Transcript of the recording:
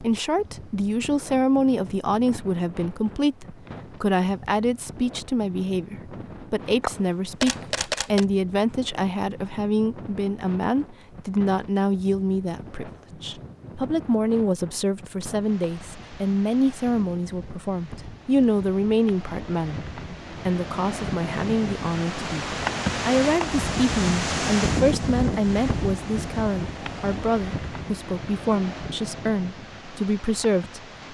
In short, the usual ceremony of the audience would have been complete could I have added speech to my behavior. But apes never speak, and the advantage I had of having been a man did not now yield me that privilege. Public mourning was observed for 7 days, and many ceremonies were performed. You know the remaining part, madam, and the cause of my having the honor to be here. I arrived this evening, and the first man I met was Luz Caron, our brother, who spoke before me, just urn, to be preserved,